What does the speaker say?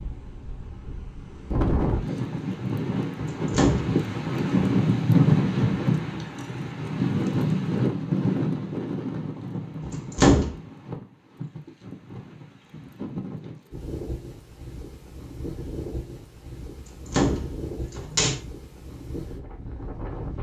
(no speech)